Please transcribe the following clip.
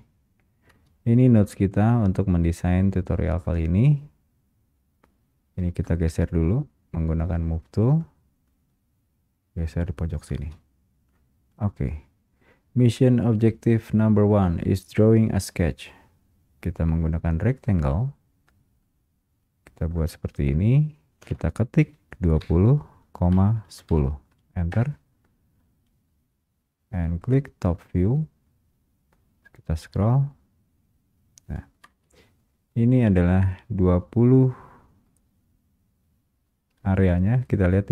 Ini notes kita untuk mendesain tutorial kali ini. Ini kita geser dulu menggunakan move tool. Geser di pojok sini. Oke. Mission objective number 1 is drawing a sketch. Kita menggunakan rectangle. Kita buat seperti ini. Kita ketik 20,10. Enter. And klik top view. Kita scroll. Nah, ini adalah 20 areanya. Kita lihat